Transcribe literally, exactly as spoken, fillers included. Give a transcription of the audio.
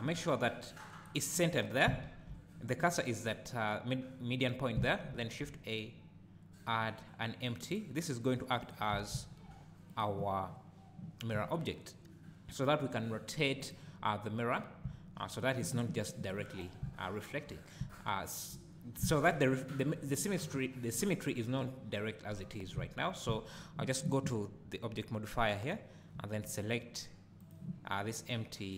Make sure that it's centered there. The cursor is that uh, mid median point there. Then Shift A, add an empty. This is going to act as our mirror object, so that we can rotate uh, the mirror, uh, so that it's not just directly uh, reflecting, uh, so that the, the the symmetry the symmetry is not direct as it is right now. So I'll just go to the object modifier here and then select uh, this empty